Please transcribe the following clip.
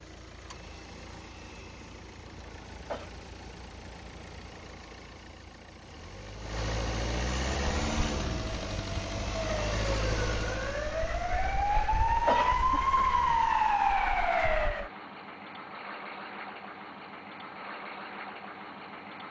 (no speech)